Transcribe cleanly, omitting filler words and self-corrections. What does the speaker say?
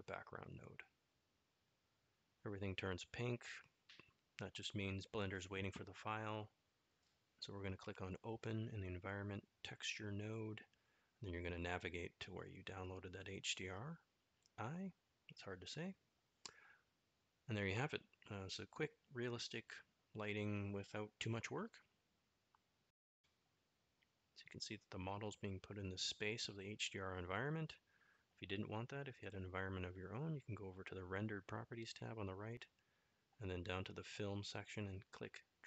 background node. Everything turns pink. That just means Blender's waiting for the file. So we're going to click on Open in the Environment Texture node. Then you're going to navigate to where you downloaded that HDRI. It's hard to say. And there you have it. So quick, realistic lighting without too much work. So you can see that the model's being put in the space of the HDR environment. If you didn't want that, if you had an environment of your own, you can go over to the Rendered Properties tab on the right, and then down to the Film section and click